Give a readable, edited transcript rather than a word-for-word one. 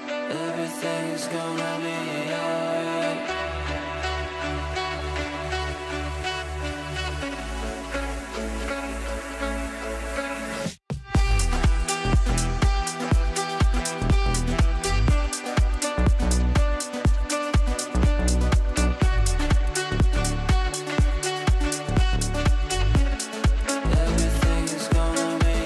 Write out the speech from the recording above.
Everything's gonna be alright.